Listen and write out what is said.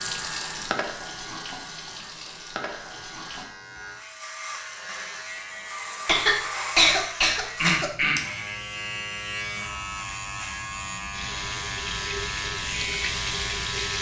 (no speech)